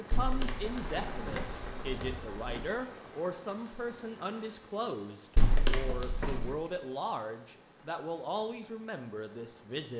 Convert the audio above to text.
becomes indefinite. Is it the writer, or some person undisclosed, or the world at large that will always remember this visit?